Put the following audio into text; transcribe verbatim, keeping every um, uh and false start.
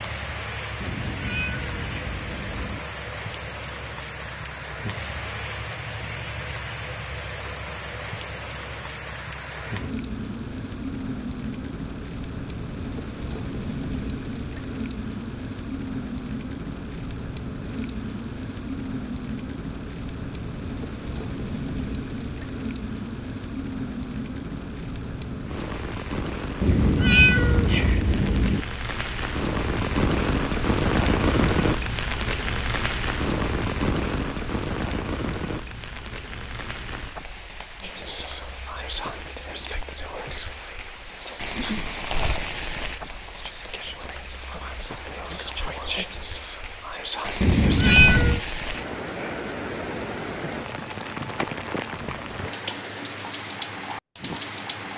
(no speech)